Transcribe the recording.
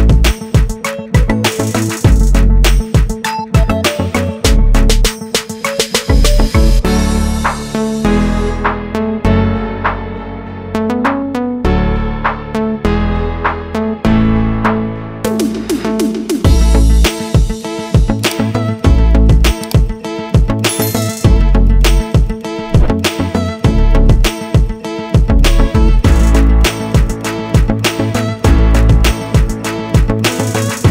(no speech)